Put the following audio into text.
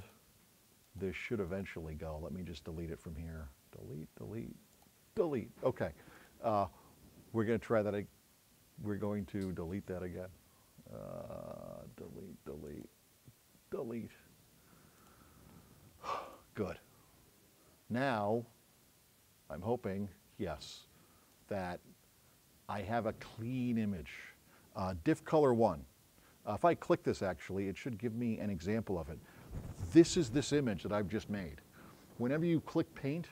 this should eventually go. Let me just delete it from here. Delete, delete, delete. Okay. We're going to try that. We're going to delete that again. Delete, delete, delete. Good. Now, I'm hoping, yes, that I have a clean image. Diff color 1. If I click this, actually, it should give me an example of it. This is this image that I've just made. Whenever you click paint,